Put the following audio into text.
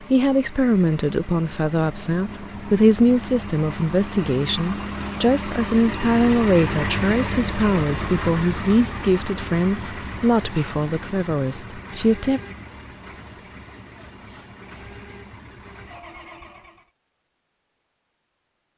He had experimented upon further absinthe with his new system of investigation, just as an inspiring orator tries his powers before his least gifted friends, not before the cleverest.